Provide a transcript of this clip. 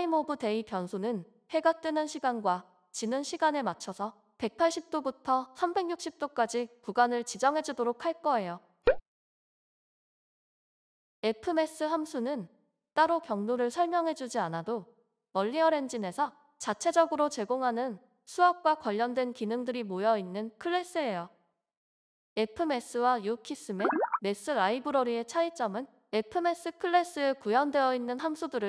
타임 오브 데이 변수는 해가 뜨는 시간과 지는 시간에 맞춰서 180도부터 360도까지 구간을 지정해 주도록 할 거예요. fmax 함수는 따로 경로를 설명해 주지 않아도 얼리얼 엔진에서 자체적으로 제공하는 수학과 관련된 기능들이 모여있는 클래스예요. fmax와 ukissmet, mass 라이브러리의 차이점은 fmax 클래스에 구현되어 있는 함수들을